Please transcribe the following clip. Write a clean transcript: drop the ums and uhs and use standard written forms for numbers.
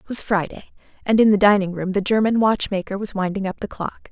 was Friday, and in the dining room the German watchmaker was winding up the clock.